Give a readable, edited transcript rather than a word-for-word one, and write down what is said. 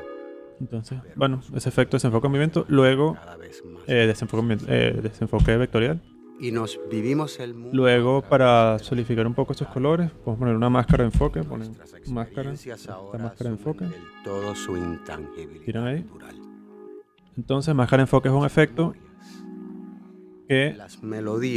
Entonces, bueno, ese efecto desenfoca movimiento. Luego, desenfoque vectorial. Y nos vivimos el mundo. Luego, para solidificar un poco estos colores, podemos poner una máscara de enfoque. Ponen máscara, esta máscara de enfoque. Todo su intangibilidad. Tiran ahí. Entonces, máscara de enfoque es un efecto que